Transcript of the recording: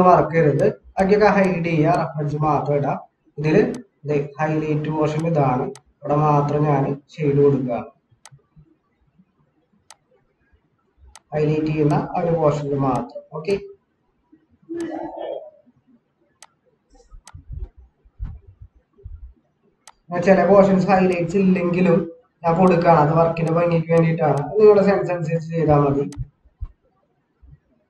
മറക്കരുത്. ബാക്കിയൊക്കെ ഹൈഡ് ചെയ്യുക, റഫറൻസ് മാത്രം ഇടാം. ഇതിൽ ഹൈലൈറ്റ് പോർഷൻ ഇതാണ്, ഇവിടെ മാത്രം ഞാൻ ഷെയ്ഡ് കൊടുക്കുകയാണ്. ഹൈലൈറ്റ് ചെയ്യുന്ന ഒരു പോർഷനിൽ മാത്രം. ഓക്കെ, ചില പോർഷൻസ് ഹൈലൈറ്റ്സ് ഇല്ലെങ്കിലും ഞാൻ കൊടുക്കുകയാണ്, അത് വർക്കിന്റെ ഭംഗിക്ക് വേണ്ടിയിട്ടാണ്. നിങ്ങളുടെ സെൻസ് അനുസരിച്ച് ചെയ്താൽ മതി.